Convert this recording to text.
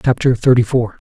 Chapter 34.